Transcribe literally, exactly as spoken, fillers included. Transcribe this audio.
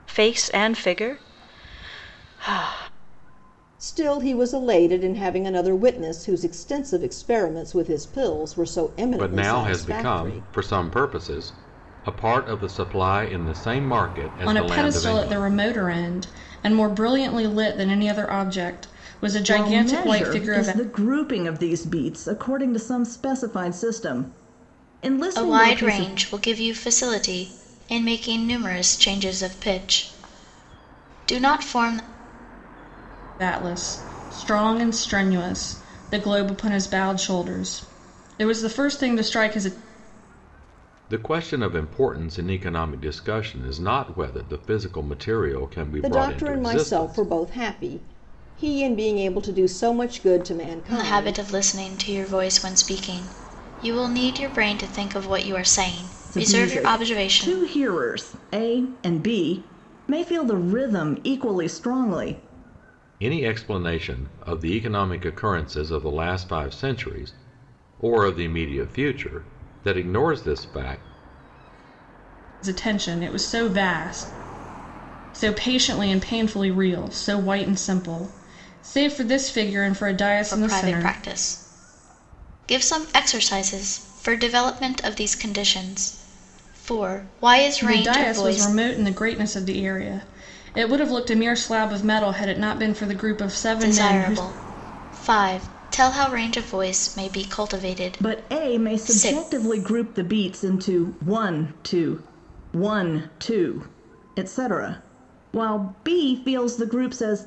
face and figure? Still he was elated in having another witness whose extensive experiments with his pills were so eminently but now has become, for some purposes, a part of the supply in the same market as on the land of England. On a pedestal at the remoter end, and more brilliantly lit than any other object, was a gigantic well, white figure of... is the grouping of these beats according to some specified system. In listening a wide range of... will give you facility in making numerous changes of pitch. Do not form... Atlas, strong and strenuous, the globe upon his bowed shoulders. It was the first thing to strike his... The question of importance in economic discussion is not whether the physical material can be the brought into existence. The doctor and myself were both happy, he in being able to do so much good to mankind. In the habit of listening to your voice when speaking, you will need your brain to think of what you are saying. Reserve your observation. Two hearers, A and B, may feel the rhythm equally strongly. Any explanation of the economic occurrences of the last five centuries, or of the immediate future, that ignores this fact. His attention, it was so vast, so patiently and painfully real, so white and simple, save for this figure and for a dais in the center. Private practice. Give some exercises for development of these conditions. four. Why is range of voice... The dais was remote in the greatness of the area. It would have looked a mere slab of metal had it not been for the group of seven desirable. men whose... five. Tell how range of voice may be cultivated. But A may subjectively Six. group the beats into one, two, one, two, et cetera, while B feels the groups as